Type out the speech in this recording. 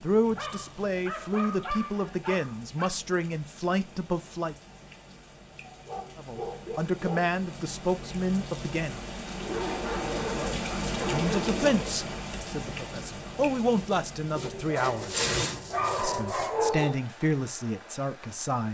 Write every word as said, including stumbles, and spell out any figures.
Through its display flew the people of the Gens, mustering in flight above flight, under command of the spokesman of the Gens. "Means of defense," said the Professor, "or we won't last another three hours." Standing fearlessly at Sarka's side,